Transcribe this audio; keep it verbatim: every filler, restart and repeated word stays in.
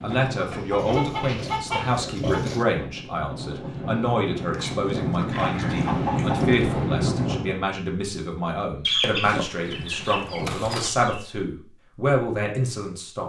"A letter from your old acquaintance, the housekeeper at the Grange," I answered, annoyed at her exposing my kind deed, and fearful lest it should be imagined a missive of my own. "The magistrate at his stronghold, and on the Sabbath too. Where will their insolence stop?